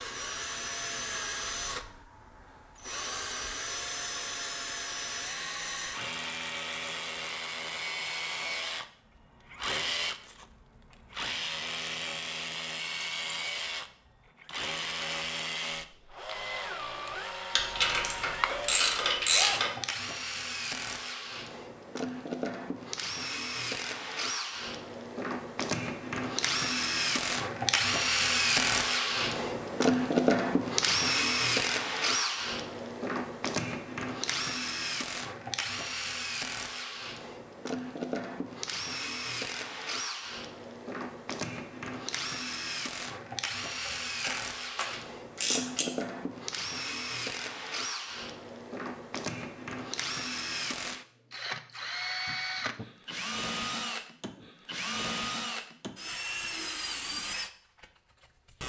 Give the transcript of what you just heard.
(no speech)